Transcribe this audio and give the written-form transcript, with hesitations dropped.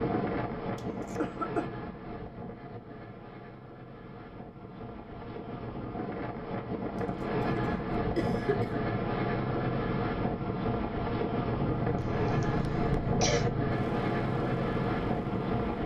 (no speech)